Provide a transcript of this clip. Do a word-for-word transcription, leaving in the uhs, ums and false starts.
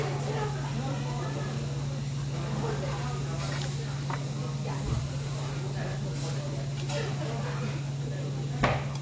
(no speech)